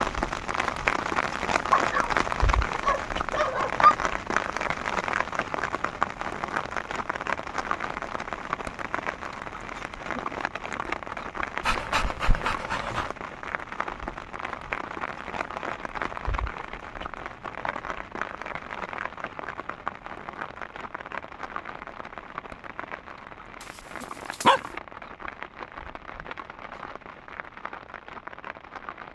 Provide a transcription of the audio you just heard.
(no speech)